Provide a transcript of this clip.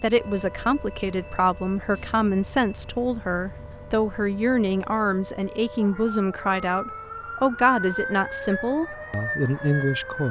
That it was a complicated problem her common sense told her, though her yearning arms and aching bosom cried out, "Oh God, is it not simple?" In English chorus.